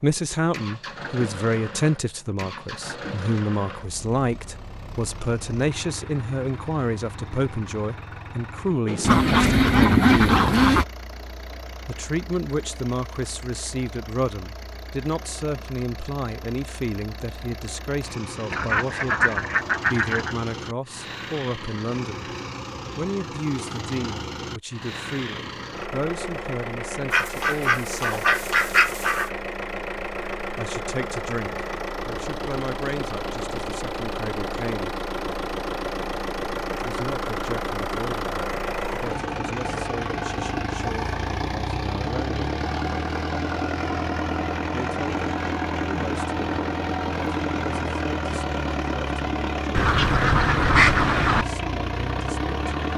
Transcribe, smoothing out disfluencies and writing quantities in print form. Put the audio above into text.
Mrs. Houghton, who was very attentive to the Marquis, and whom the Marquis liked, was pertinacious in her inquiries after Popenjoy, and cruelly sarcastic upon the The treatment which the Marquis received at Rudham did not certainly imply any feeling that he had disgraced himself by what he had done, either at Manor Cross or up in London. When he abused the Dean, which he did freely, those who heard him assented to all he said. I should take to drink, and should blow my brains out just as the second cradle came. It was not good joke on the border, but it was necessary that she should be sure of the half an hour only. They told her, almost to them, that he was afraid to speak after me.